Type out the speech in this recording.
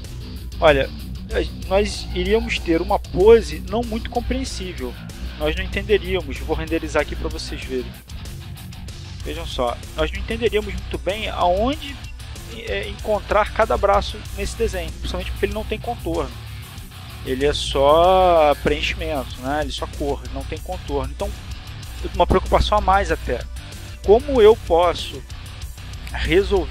Olha, nós iríamos ter uma pose não muito compreensível. Nós não entenderíamos, vou renderizar aqui para vocês verem. Vejam só, nós não entenderíamos muito bem aonde encontrar cada braço nesse desenho, principalmente porque ele não tem contorno. Ele é só preenchimento, né? Ele é só cor, não tem contorno. Então, uma preocupação a mais até. Como eu posso resolver